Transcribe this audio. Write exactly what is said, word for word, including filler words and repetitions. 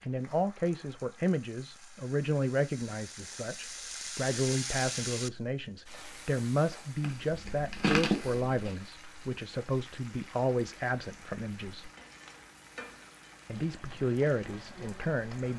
and in all cases where images, originally recognized as such, gradually pass into hallucinations, there must be just that force or liveliness, which is supposed to be always absent from images. And these peculiarities, in turn, may